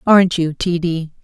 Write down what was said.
Aren't you, TD?